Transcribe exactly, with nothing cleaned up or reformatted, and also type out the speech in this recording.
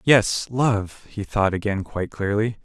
Yes, love, he thought again quite clearly.